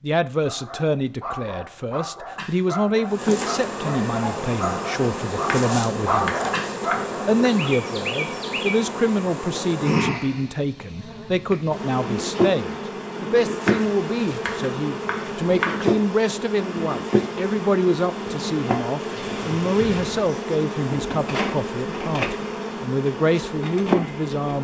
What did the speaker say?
The adverse attorney declared, first, that he was not able to accept any money payment short of the full amount with interest, and then he averred that as criminal proceedings had been taken, they could not now be stayed. "The best thing will be," said he, "to make a clean breast of it at once." Everybody was up to see him off, and Marie herself gave him his cup of coffee at parting, and with a graceful movement of his arm